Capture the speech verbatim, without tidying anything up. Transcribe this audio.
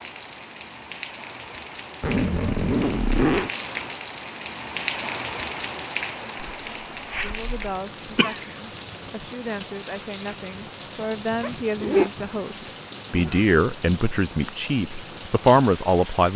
Single the dog, reflection. Of Shu's answers I say nothing, for of them he has engaged a host. Be dear, and butchers' meat cheap, the farmers all apply